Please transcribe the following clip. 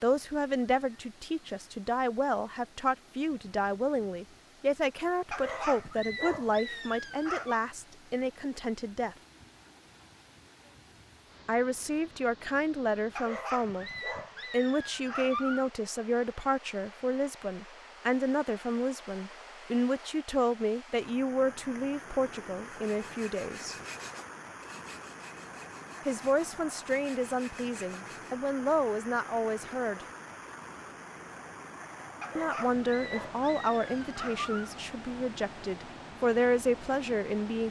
Those who have endeavored to teach us to die well have taught few to die willingly. Yet I cannot but hope that a good life might end at last in a contented death. I received your kind letter from Falmouth, in which you gave me notice of your departure for Lisbon, and another from Lisbon, in which you told me that you were to leave Portugal in a few days. His voice when strained is unpleasing, and when low is not always heard. I do not wonder if all our invitations should be rejected, for there is a pleasure in being